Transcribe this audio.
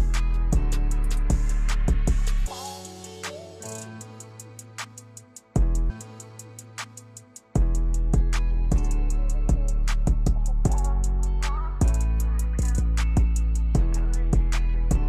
(no speech)